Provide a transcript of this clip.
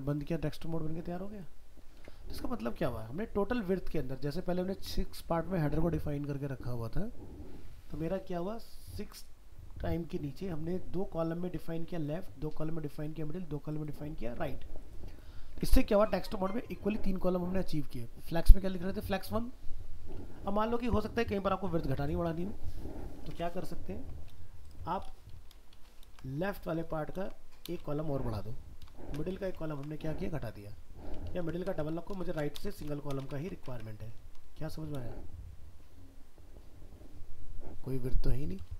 बंद किया, text mode बन के तैयार हो गया। इसका मतलब क्या हुआ, हमने टोटल विड्थ के अंदर, जैसे पहले हमने 6 पार्ट में हेडर को डिफाइन करके रखा हुआ था, तो मेरा क्या हुआ 6 टाइम के नीचे हमने 2 कॉलम में डिफाइन किया लेफ्ट, 2 कॉलम में डिफाइन किया मिडिल, 2 कॉलम में डिफाइन किया राइट। इससे क्या हुआ, टेक्स्ट मोड में इक्वली 3 कॉलम हमने अचीव किए। फ्लैक्स में क्या लिख रहे थे, फ्लैक्स 1। अब मान लो कि हो सकता है कहीं पर आपको विड्थ घटानी बढ़ानी हो, तो क्या कर सकते हैं, आप लेफ्ट वाले पार्ट का 1 कॉलम और बढ़ा दो, मिडिल का 1 कॉलम हमने क्या किया, घटा दिया, या मिडिल का डबल लॉक को मुझे राइट से सिंगल कॉलम का ही रिक्वायरमेंट है। क्या समझ में आया, कोई विड्थ तो है ही नहीं।